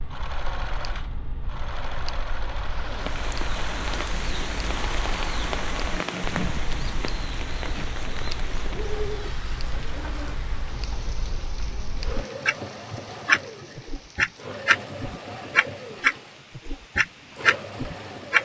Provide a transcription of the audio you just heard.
(no speech)